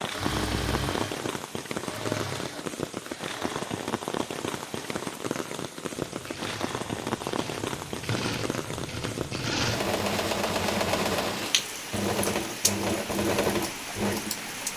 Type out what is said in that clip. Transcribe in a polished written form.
(no speech)